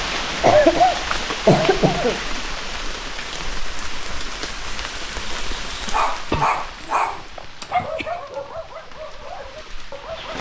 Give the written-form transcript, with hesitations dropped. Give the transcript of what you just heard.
(no speech)